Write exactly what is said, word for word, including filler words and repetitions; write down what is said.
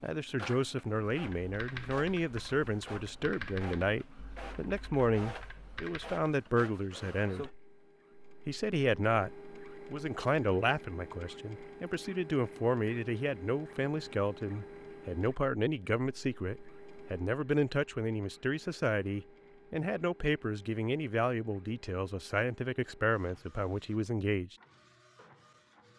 Neither Sir Joseph nor Lady Maynard, nor any of the servants were disturbed during the night, but next morning it was found that burglars had entered. He said he had not, was inclined to laugh at my question, and proceeded to inform me that he had no family skeleton, had no part in any government secret, had never been in touch with any mysterious society, and had no papers giving any valuable details of scientific experiments upon which he was engaged.